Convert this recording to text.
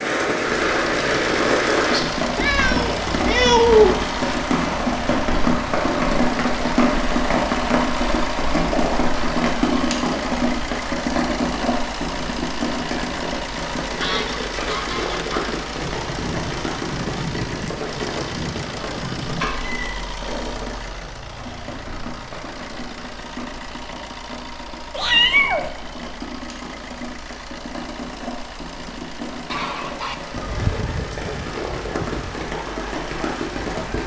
(no speech)